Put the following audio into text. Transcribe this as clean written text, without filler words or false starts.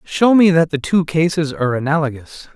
Show me that the two cases are analogous.